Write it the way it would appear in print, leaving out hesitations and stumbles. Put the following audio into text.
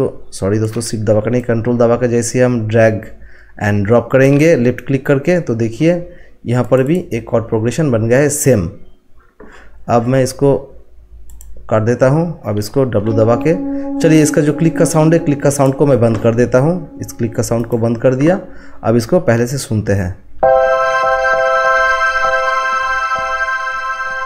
Sorry दोस्तों, shift दबा कर नहीं, कंट्रोल दबा कर जैसे हम ड्रैग एंड ड्रॉप करेंगे लेफ्ट क्लिक करके, तो देखिए यहाँ पर भी एक और प्रोग्रेशन बन गया है सेम। अब मैं इसको काट देता हूँ। अब इसको W दबा के, चलिए इसका जो क्लिक का साउंड है, क्लिक का साउंड को मैं बंद कर देता हूँ। इस क्लिक का साउंड को बंद कर दिया। अब इसको पहले से सुनते हैं।